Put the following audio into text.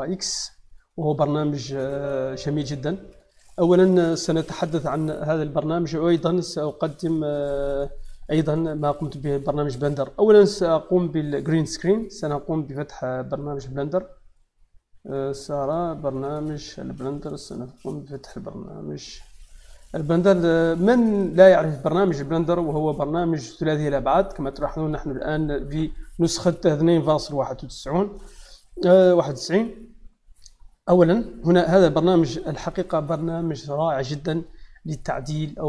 إكس، وهو برنامج جميل جدا. أولا سنتحدث عن هذا البرنامج، وأيضا سأقدم أيضا ما قمت به برنامج بلندر. أولا سأقوم بالجرين سكرين، سنقوم بفتح برنامج بلندر. سأرى برنامج البلندر، سنقوم بفتح البرنامج البلندر. من لا يعرف برنامج البلندر، وهو برنامج ثلاثي الأبعاد كما تلاحظون نحن الآن في نسخة 2.91. أولا هنا هذا البرنامج الحقيقة برنامج رائع جدا للتعديل